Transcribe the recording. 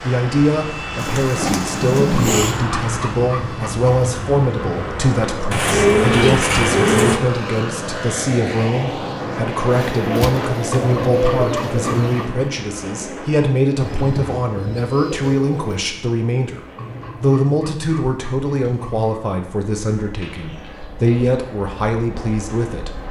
The idea of heresy still appeared detestable as well as formidable to that prince, and whilst his movement against the See of Rome had corrected one considerable part of his early prejudices, he had made it a point of honor never to relinquish the remainder. Though the multitude were totally unqualified for this undertaking, they yet were highly pleased with it,